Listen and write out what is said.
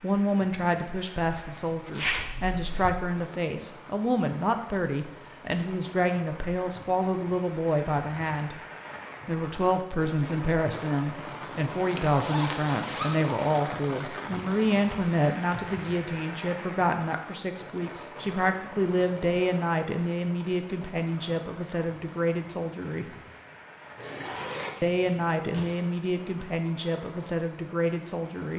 One woman tried to push past the soldiers, and to strike her in the face, a woman, not 30, and who was dragging a pale, swathed little boy by the hand. There were 12 prisons in Paris then, and 40,000 in France, and they were all full. When Marie Antoinette mounted the guillotine, she had forgotten that for 6 weeks she practically lived day and night in the immediate companionship of a set of degraded soldiery. Day and night in the immediate companionship of a set of degraded soldiery.